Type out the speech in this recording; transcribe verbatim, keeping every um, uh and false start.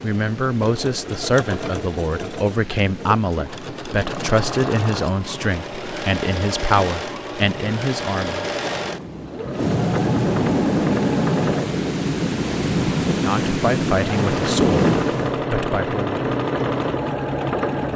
Remember Moses, the servant of the Lord, overcame Amalek, but trusted in his own strength, and in his power, and in his army, not by fighting with a sword, but by war.